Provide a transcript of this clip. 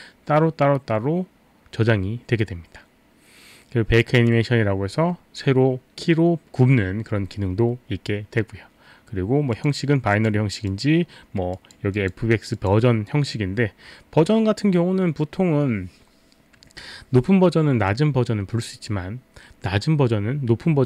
따로 저장이 되게 됩니다. 그리고 베이크 애니메이션이라고 해서 세로 키로 굽는 그런 기능도 있게 되고요. 그리고 뭐 형식은 바이너리 형식인지 뭐 여기 FBX 버전 형식인데, 버전 같은 경우는 보통은 높은 버전은 낮은 버전을 부를 수 있지만 낮은 버전은 높은 버전